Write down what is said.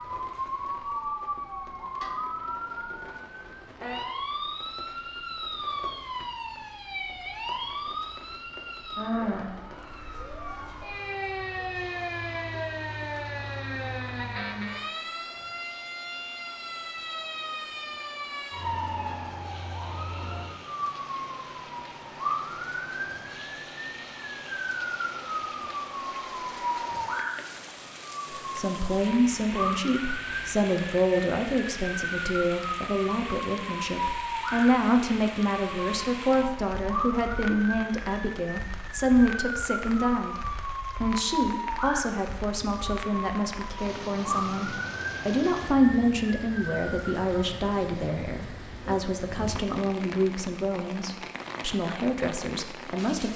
Some plain, simple, and cheap, some of gold or other expensive material of elaborate workmanship. And now, to make the matter worse, her fourth daughter, who had been named Abigail, suddenly took sick and died. And she also had 4 small children that must be cared for in some way. I do not find mentioned anywhere that the Irish dyed their hair, as was the custom among the Greeks and Romans. Professional hairdressers, and must have